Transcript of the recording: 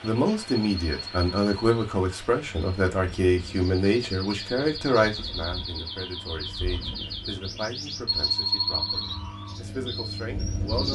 The most immediate and unequivocal expression of that archaic human nature which characterizes man in the predatory stage is the fighting propensity proper. His physical strength, well known